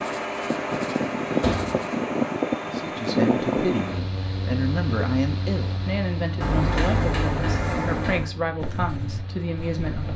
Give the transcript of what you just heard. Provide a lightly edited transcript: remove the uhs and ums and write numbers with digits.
She just had to pity me. And remember, I am ill. Nan invented the most delightful tales in her pranks rival Tommy's, to the amusement of